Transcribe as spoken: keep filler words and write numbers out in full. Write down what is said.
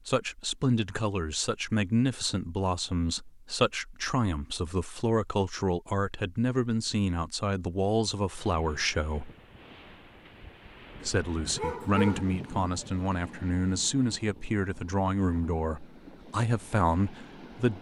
Such splendid colors, such magnificent blossoms, such triumphs of the floricultural art had never been seen outside the walls of a flower show, said Lucy, running to meet Coniston one afternoon as soon as he appeared at the drawing-room door. I have found the